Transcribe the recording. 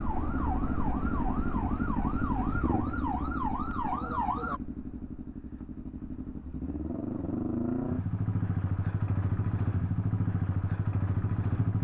(no speech)